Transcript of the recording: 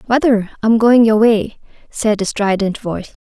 "Mother, I'm going your way," said a strident voice.